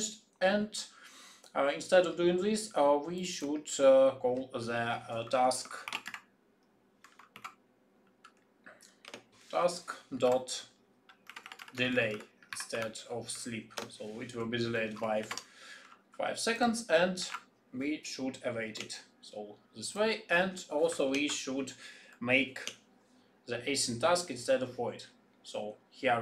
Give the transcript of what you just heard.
and instead of doing this, we should call the task.delay instead of sleep. So it will be delayed by 5 seconds and we should await it. So this way, and also we should make the async task instead of void. So here